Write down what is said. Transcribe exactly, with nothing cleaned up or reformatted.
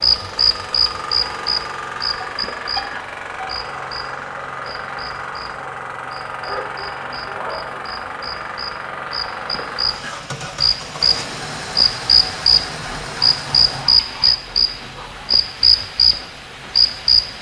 (no speech)